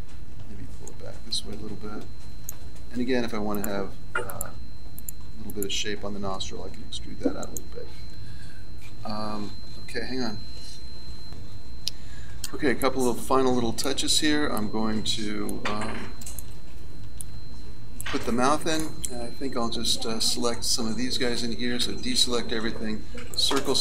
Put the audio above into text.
maybe pull it back this way a little bit. And again, if I want to have a little bit of shape on the nostril, I can extrude that out a little bit. Okay, hang on. Okay, a couple of final little touches here. I'm going to put the mouth in. I think I'll just select some of these guys in here, so deselect everything, circle